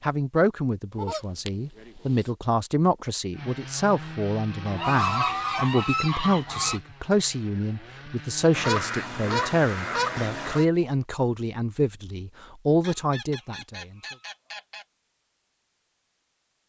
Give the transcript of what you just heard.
Having broken with the bourgeoisie, the middle-class democracy would itself fall under their ban and would be compelled to seek a closer union with the socialistic proletariat. But clearly and coldly and vividly all that I did that day until...